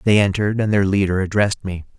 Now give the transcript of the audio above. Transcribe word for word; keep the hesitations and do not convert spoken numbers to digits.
They entered, and their leader addressed me.